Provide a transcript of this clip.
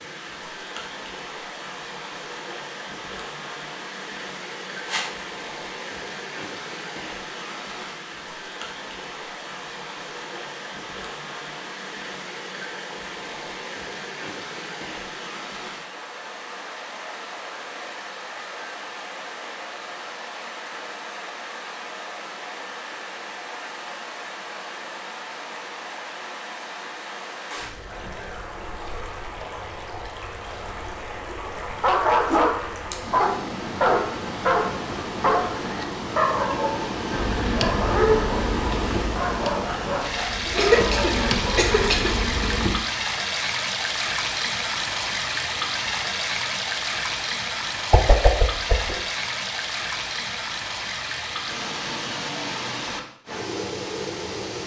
(no speech)